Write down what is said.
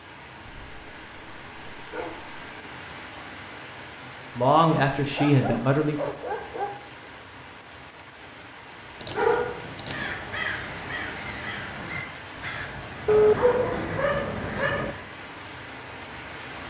Long after she had been utterly...